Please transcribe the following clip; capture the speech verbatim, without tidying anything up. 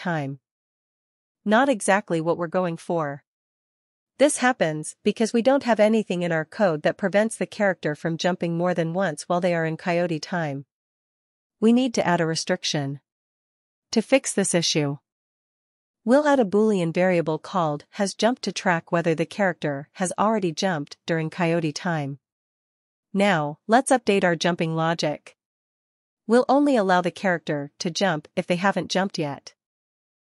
time. Not exactly what we're going for. This happens because we don't have anything in our code that prevents the character from jumping more than once while they are in Coyote time. We need to add a restriction. To fix this issue, we'll add a Boolean variable called hasJump to track whether the character has already jumped during Coyote time. Now, let's update our jumping logic. We'll only allow the character to jump if they haven't jumped yet.